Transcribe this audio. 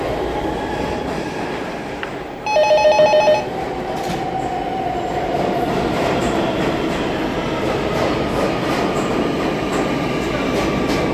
(no speech)